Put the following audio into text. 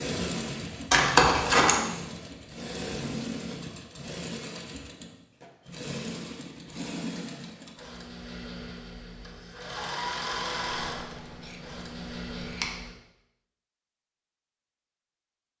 (no speech)